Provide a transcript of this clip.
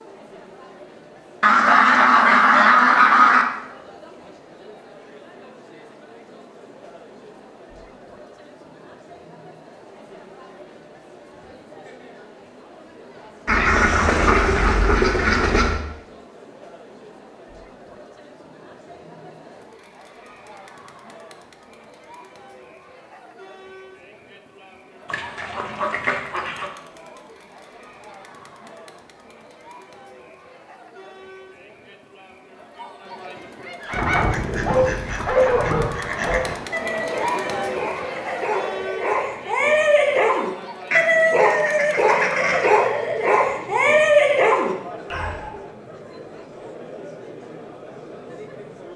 (no speech)